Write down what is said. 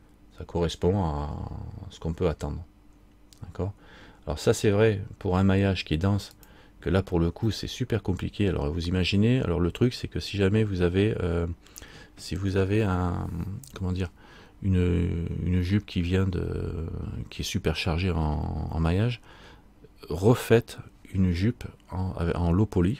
Ça correspond à ce qu'on peut attendre. D'accord? Alors ça c'est vrai pour un maillage qui est dense, que là pour le coup c'est super compliqué. Alors vous imaginez, alors le truc c'est que si jamais vous avez comment dire, une jupe qui est super chargée en maillage, refaites une jupe en low poly,